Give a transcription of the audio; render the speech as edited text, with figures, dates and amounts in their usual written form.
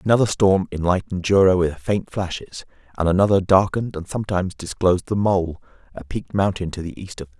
Another storm enlightened Jura with faint flashes, and another darkened and sometimes disclosed the Mole, a peaked mountain to the east of